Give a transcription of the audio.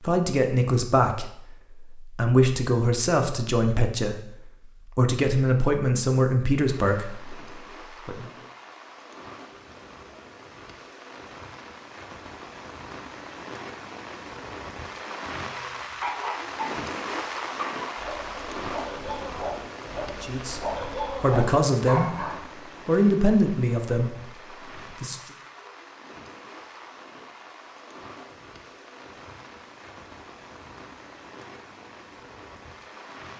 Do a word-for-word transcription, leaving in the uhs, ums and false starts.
tried to get Nicholas back and wished to go herself to join Petya, or to get him an appointment somewhere in Petersburg. But or because of them, or independently of them. The